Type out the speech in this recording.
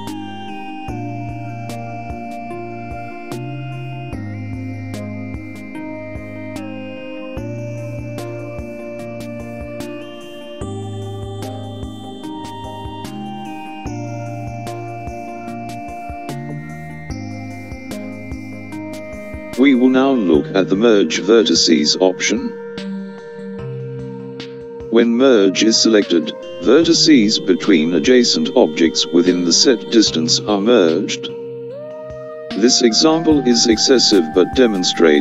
We will now look at the Merge Vertices option. When Merge is selected, vertices between adjacent objects within the set distance are merged. This example is excessive but demonstrates